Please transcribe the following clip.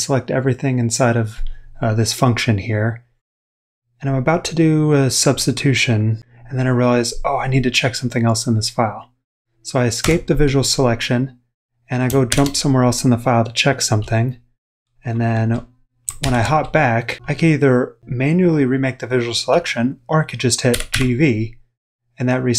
select everything inside of this function here. And I'm about to do a substitution, and then I realize, oh, I need to check something else in this file. So I escape the visual selection, and I go jump somewhere else in the file to check something. And then when I hop back, I can either manually remake the visual selection, or I could just hit GV, and that resets